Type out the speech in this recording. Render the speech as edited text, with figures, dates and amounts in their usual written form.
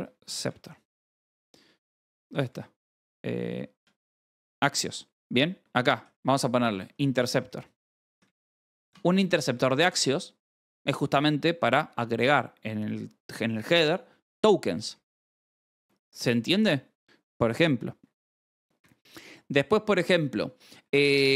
Scepter. ¿Dónde está? Axios. Bien, acá. Vamos a ponerle Interceptor. Un interceptor de Axios es justamente para agregar en el header tokens. ¿Se entiende? Por ejemplo. Después, por ejemplo,